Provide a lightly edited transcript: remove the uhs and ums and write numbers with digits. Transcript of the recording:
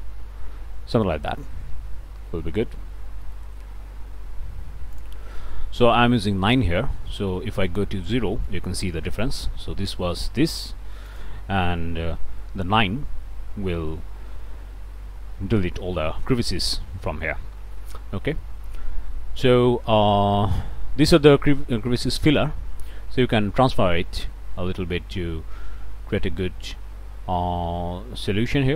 Something like that will be good. So I'm using 9 here, so if I go to 0 you can see the difference. So this was this, and the 9 will delete all the crevices from here. Okay, so these are the crevices filler, so you can transfer it a little bit to create a good solution here.